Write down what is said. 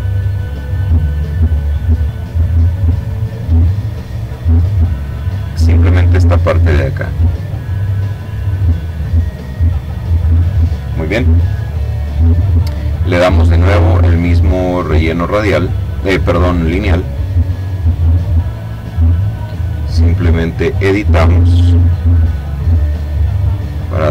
Simplemente esta parte de acá. Muy bien. Le damos de nuevo el mismo relleno lineal. Simplemente editamos